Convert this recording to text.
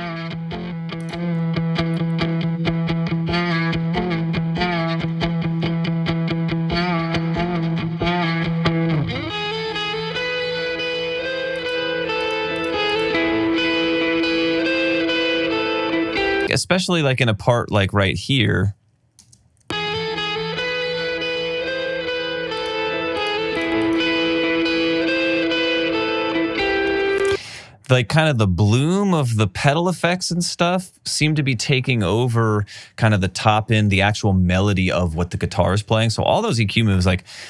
Especially like in a part like right here. Like kind of the bloom of the pedal effects and stuff seem to be taking over kind of the top end, the actual melody of what the guitar is playing. So all those EQ moves, like